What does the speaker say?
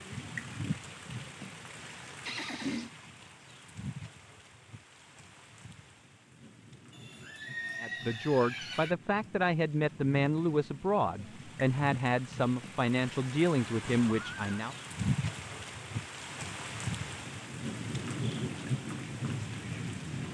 The George by the fact that I had met the man Lewis abroad and had had some financial dealings with him, which I now...